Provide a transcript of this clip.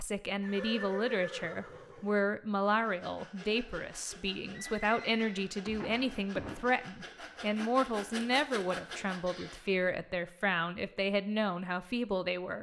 classic and medieval literature, were malarial, vaporous beings without energy to do anything but threaten, and mortals never would have trembled with fear at their frown if they had known how feeble they were.